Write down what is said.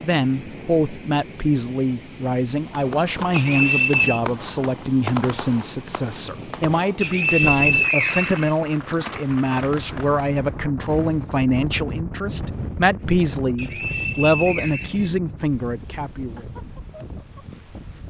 Then, quoth Matt Peasley, rising, I wash my hands of the job of selecting Henderson's successor. Am I to be denied a sentimental interest in matters where I have a controlling financial interest? Matt Peasley leveled an accusing finger at Cappy Rayburn.